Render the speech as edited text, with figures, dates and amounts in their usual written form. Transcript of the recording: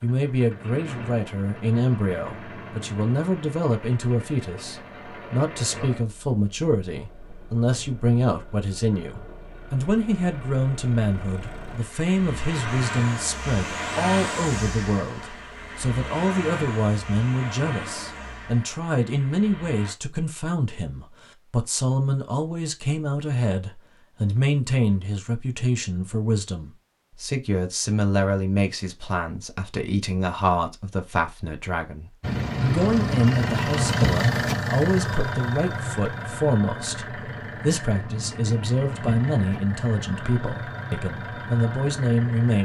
You may be a great writer in embryo, but you will never develop into a fetus, not to speak of full maturity, unless you bring out what is in you. And when he had grown to manhood, the fame of his wisdom spread all over the world, so that all the other wise men were jealous, and tried in many ways to confound him. But Solomon always came out ahead, and maintained his reputation for wisdom. Sigurd similarly makes his plans after eating the heart of the Fafnir dragon. Going in at the house door, always put the right foot foremost. This practice is observed by many intelligent people, and the boy's name remained